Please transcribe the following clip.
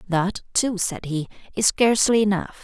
"That, too," said he, "is scarcely enough.